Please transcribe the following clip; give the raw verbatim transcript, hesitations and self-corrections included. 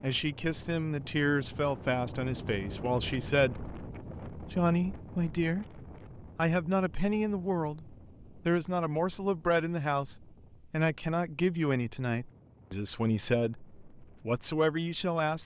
As she kissed him, the tears fell fast on his face while she said, "Johnny, my dear, I have not a penny in the world. There is not a morsel of bread in the house, and I cannot give you any tonight." Jesus, when he said, "Whatsoever ye shall ask